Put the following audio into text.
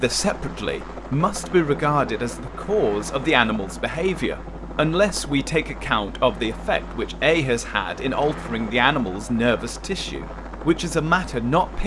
separately must be regarded as the cause of the animal's behaviour, unless we take account of the effect which A has had in altering the animal's nervous tissue, which is a matter not